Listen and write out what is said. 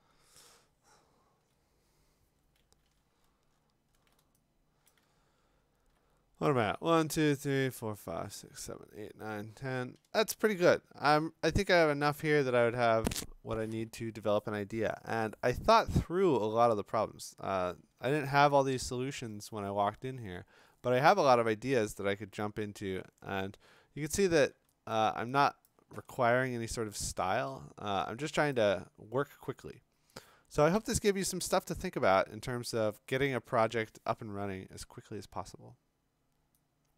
What am I at? 1, 2, 3, 4, 5, 6, 7, 8, 9, 10. That's pretty good. I think I have enough here that I would have what I need to develop an idea. And I thought through a lot of the problems. I didn't have all these solutions when I walked in here, but I have a lot of ideas that I could jump into. And you can see that I'm not requiring any sort of style. I'm just trying to work quickly. So I hope this gave you some stuff to think about in terms of getting a project up and running as quickly as possible.